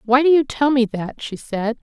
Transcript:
"Why do you tell me that?" she said.